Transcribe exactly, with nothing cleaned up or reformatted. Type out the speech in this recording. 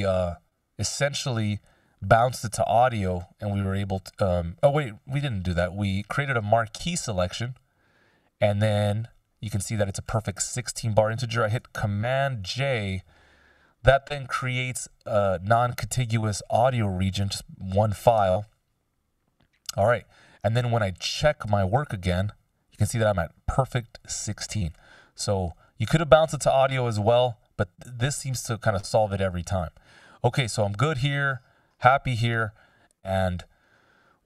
uh, essentially bounced it to audio, and we were able to, um, oh wait, we didn't do that. We created a marquee selection, and then you can see that it's a perfect sixteen bar integer. I hit Command J. That then creates a non-contiguous audio region, just one file. All right, and then when I check my work again, you can see that I'm at perfect sixteen. So you could have bounced it to audio as well, but this seems to kind of solve it every time. Okay, so I'm good here, happy here, and